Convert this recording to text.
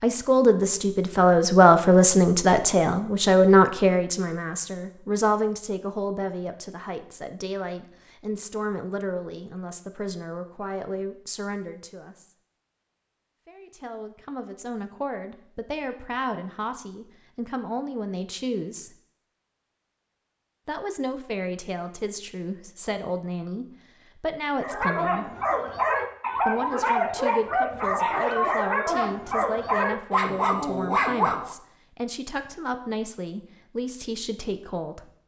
I scolded the stupid fellows well for listening to that tale, which I would not carry to my master, resolving to take a whole bevy up to the heights at daylight and storm it literally unless the prisoner were quietly surrendered to us. Fairy Tale would come of its own accord, but they are proud and haughty, and come only when they choose. That was no fairy tale, 'tis true, said old Nanny, but now it's coming. When one has drunk 2 good cupfuls of elderflower tea, 'tis likely enough one goes into warm climates, and she tucked him up nicely, lest he should take cold.